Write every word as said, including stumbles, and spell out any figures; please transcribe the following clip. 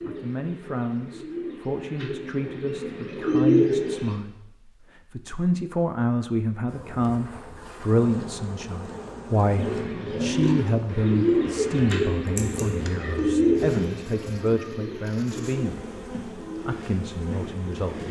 After many frowns, fortune has treated us to the kindest smile. For twenty-four hours we have had a calm, brilliant sunshine. Why, she had been steamboating for years. Evans taking verge plate bearings of Venus. Atkinson noting results.